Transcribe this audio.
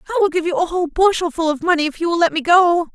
I will give you a whole bushel full of money if you will let me go."